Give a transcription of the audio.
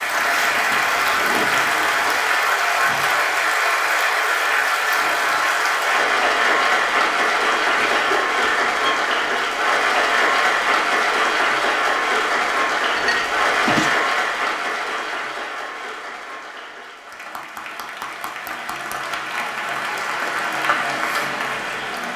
(no speech)